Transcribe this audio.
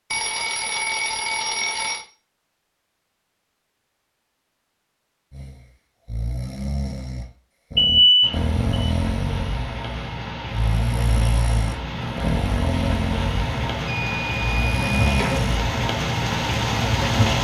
(no speech)